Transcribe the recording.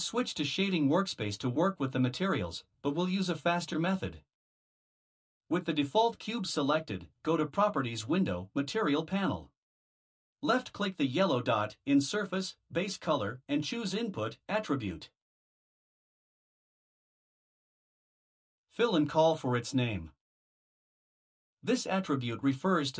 Switch to Shading Workspace to work with the materials, but we'll use a faster method. With the default cube selected, go to Properties window, Material panel. Left-click the yellow dot in Surface, Base Color, and choose Input Attribute. Fill and call for its name. This attribute refers to